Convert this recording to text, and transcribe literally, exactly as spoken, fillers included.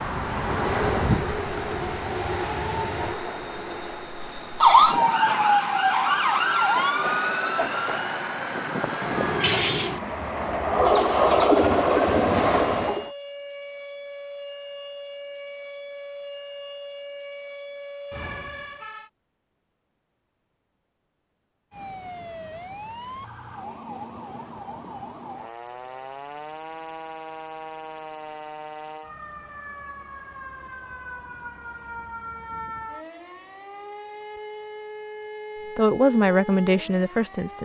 Though it was my recommendation in the first instance.